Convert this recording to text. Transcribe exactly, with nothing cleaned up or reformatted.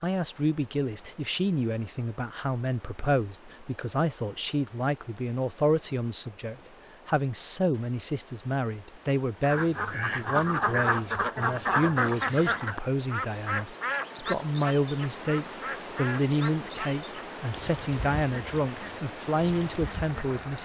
I asked Ruby Gillis if she knew anything about how men proposed, because I thought she'd likely be an authority on the subject, having so many sisters married. They were buried in the one grave, and their funeral was most imposing, Diana. Forgotten my other mistakes, the lineament cake, and setting Diana drunk, and flying into a temple with Missus